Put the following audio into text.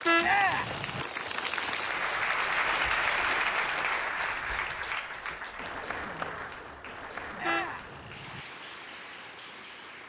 (no speech)